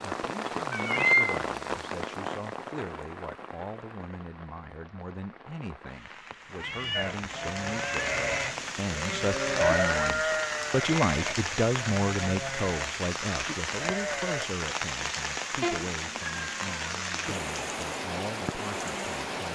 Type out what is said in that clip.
that she saw clearly what all the women admired more than anything was her having so many children and such fine ones. But you like, it does more to make coves like F look a little closer at things and keep away from the small and all the parking spots